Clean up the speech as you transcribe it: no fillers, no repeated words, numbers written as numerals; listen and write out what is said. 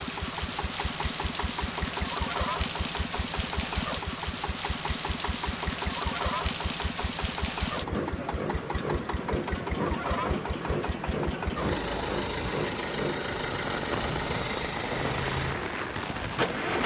(no speech)